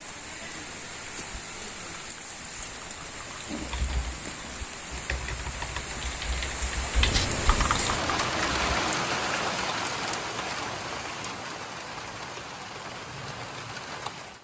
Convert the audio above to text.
(no speech)